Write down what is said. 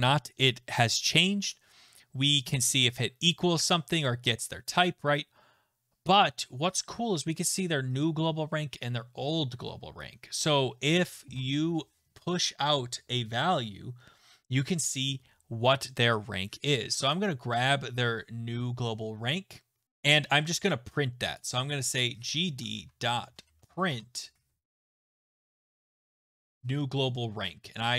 not it has changed. We can see if it equals something or gets their type, right? But what's cool is we can see their new global rank and their old global rank. So if you push out a value, you can see what their rank is. So I'm going to grab their new global rank and I'm just going to print that. So I'm going to say gd.print new global rank. And